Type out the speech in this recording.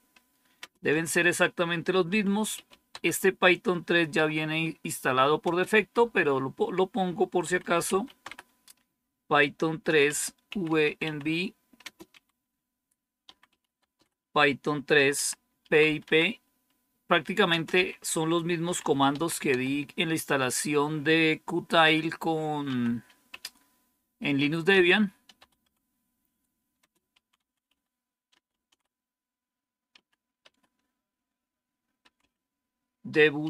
Deben ser exactamente los mismos. Este Python 3 ya viene instalado por defecto, pero lo pongo por si acaso. Python 3 VNV, Python 3 PIP. Prácticamente son los mismos comandos que di en la instalación de Qtile en Linux Debian. Debug